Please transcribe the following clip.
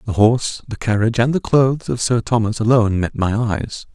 The horse, the carriage, and the clothes of Sir Thomas alone met my eyes.